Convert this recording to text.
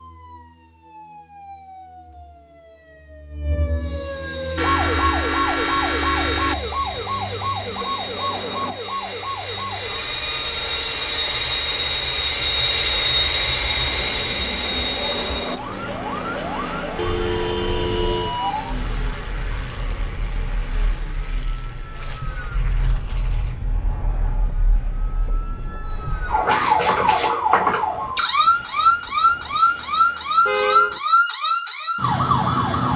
(no speech)